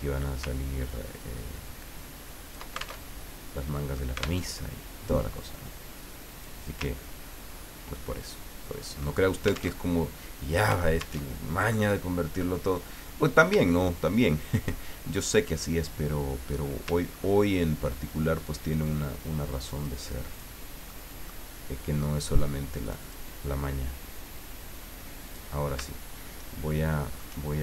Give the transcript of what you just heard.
y van a salir las mangas de la camisa y toda la cosa, ¿no? Así que pues por eso no crea usted que es como ya va maña de convertirlo todo. Pues también, ¿no? También yo sé que así es, pero hoy en particular pues tiene una razón de ser, que no es solamente la maña. Ahora sí, voy a